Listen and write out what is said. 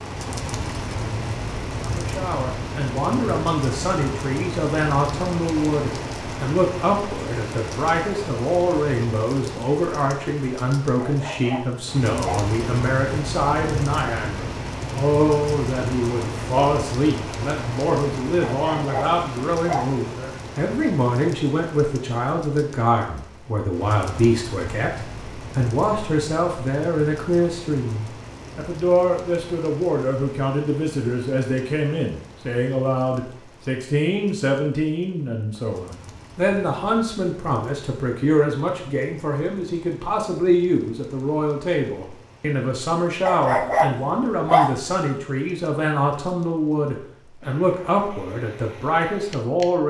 And wander among the sunny trees of an autumnal wood, and look upward at the brightest of all rainbows overarching the unbroken sheet of snow on the American side of Niagara. Oh, that he would fall asleep and let mortals live on without growing older. Every morning she went with the child to the garden, where the wild beasts were kept, and washed herself there in a clear stream. At the door there stood a warder who counted the visitors as they came in, saying aloud, 16, 17, and so on. Then the huntsman promised to procure as much game for him as he could possibly use at the royal table, in of a summer shower, and wander among the sunny trees of an autumnal wood, and look upward at the brightest of all